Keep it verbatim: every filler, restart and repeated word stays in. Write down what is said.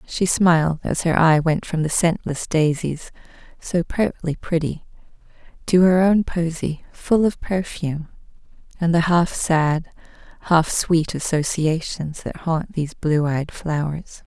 She smiled as her eye went from the scentless daisies, so perfectly pretty, to her own posy, full of perfume, and the half-sad, half-sweet associations that haunt these blue-eyed flowers.